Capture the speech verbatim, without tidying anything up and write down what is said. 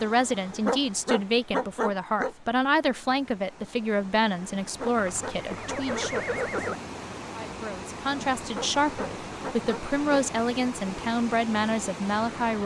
The residence indeed stood vacant before the hearth, but on either flank of it the figure of Bannon's in explorer's kit of tweed shorts contrasted sharply with the primrose elegance and town-bred manners of Malachi